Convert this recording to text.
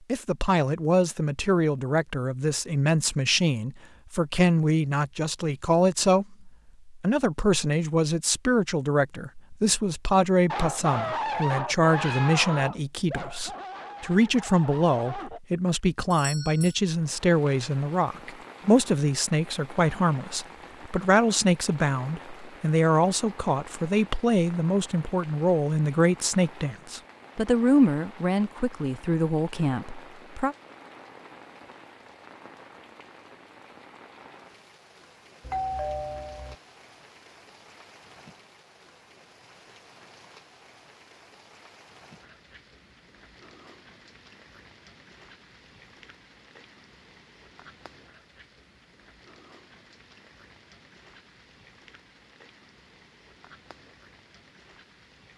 If the pilot was the material director of this immense machine, for can we not justly call it so? Another personage was its spiritual director. This was Padre Passanha, who had charge of the mission at Iquitos. To reach it from below, it must be climbed by niches and stairways in the rock. Most of these snakes are quite harmless, but rattlesnakes abound, and they are also caught, for they play the most important role in the great snake dance. But the rumor ran quickly through the whole camp.